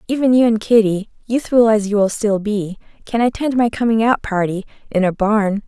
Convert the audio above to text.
Even you and Kitty, youthful as you will still be, can attend my coming out party in a barn